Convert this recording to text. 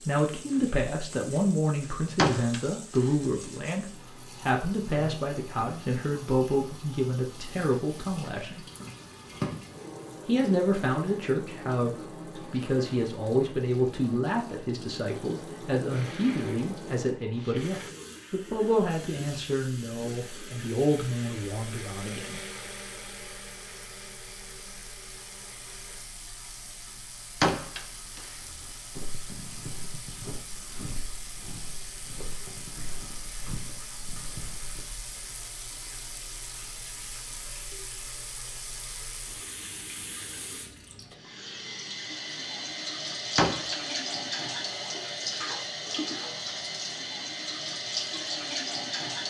Now it came to pass that one morning Princess Zenza, the ruler of the land, happened to pass by the cottage and heard Bobo being given a terrible tongue lashing. He has never founded a church, however, because he has always been able to laugh at his disciples as unheededly as at anybody else. But Bobo had to answer no, and the old man wandered on again.